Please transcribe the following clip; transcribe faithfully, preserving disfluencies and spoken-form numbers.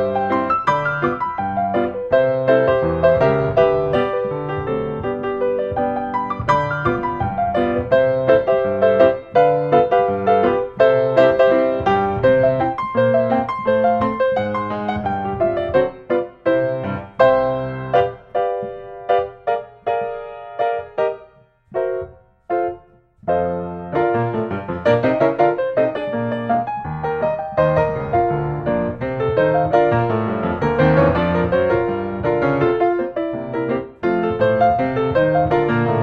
(no speech)